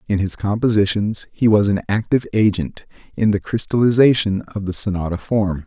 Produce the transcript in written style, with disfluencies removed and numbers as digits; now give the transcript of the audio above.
In his compositions, he was an active agent in the crystallization of the sonata form.